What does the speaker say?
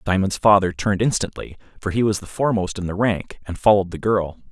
Diamond's father turned instantly, for he was the foremost in the rank, and followed the girl.